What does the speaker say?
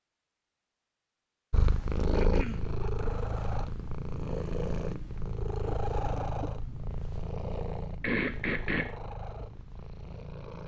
(no speech)